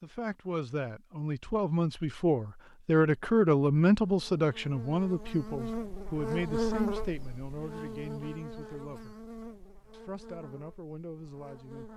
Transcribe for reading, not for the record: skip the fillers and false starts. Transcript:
The fact was that, only 12 months before, there had occurred a lamentable seduction of one of the pupils who had made the same statement in order to gain meetings with her lover. Thrust out of an upper window of his lodging room,